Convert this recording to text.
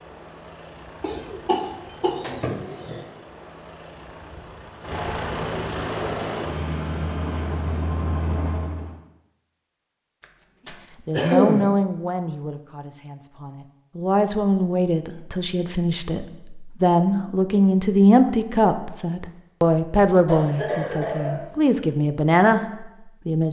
There's no knowing when he would have caught his hands upon it. The wise woman waited till she had finished it. Then, looking into the empty cup, said, "Boy, peddler boy," he said to him, "please give me a banana." The image